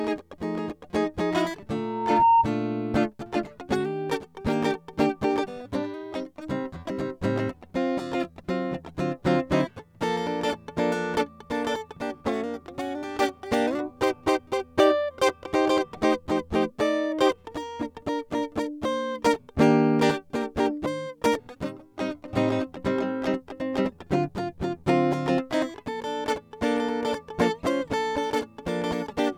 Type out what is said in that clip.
(no speech)